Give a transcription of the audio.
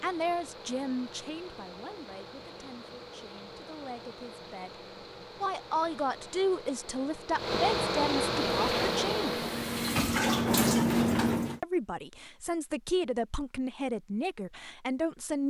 And there's Jim, chained by one leg with a 10-foot chain to the leg of his bed. Why, all you got to do is to lift up the bedstead and slip off the chain. Everybody sends the key to the pumpkin-headed nigger, and don't send